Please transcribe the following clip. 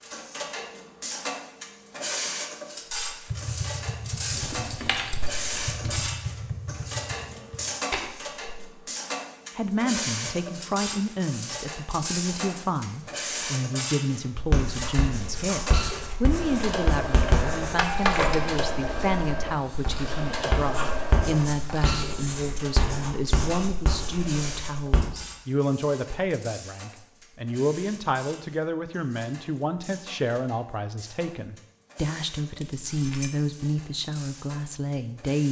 Had Manton taken fright in earnest at the possibility of fire, when he was giving his employees a genuine scare? When we entered the laboratory, we found Kennedy vigorously fanning a towel which he hung to dry. In that bag in Walter's hand is one of the studio towels. You will enjoy the pay of that rank, and you will be entitled, together with your men, to 1/10 share in all prizes taken. Dashed over to the scene where those beneath the shower of glass lay, dazed